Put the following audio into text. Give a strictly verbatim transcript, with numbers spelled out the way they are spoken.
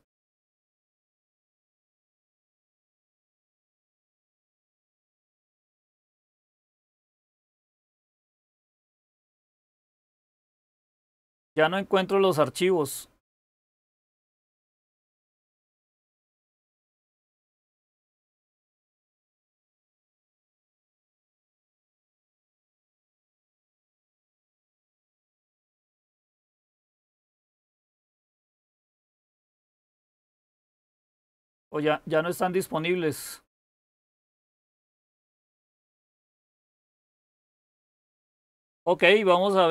Ya no encuentro los archivos. O ya, ya no están disponibles. Ok, vamos a ver.